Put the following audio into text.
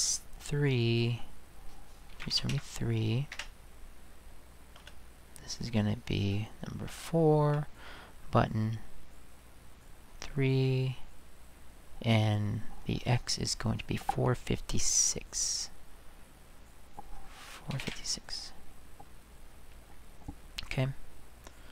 373. This is going to be number 4, button 3, and the X is going to be 456. 456. Okay.